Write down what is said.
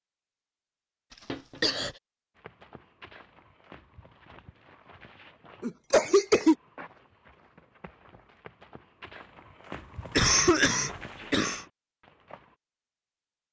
(no speech)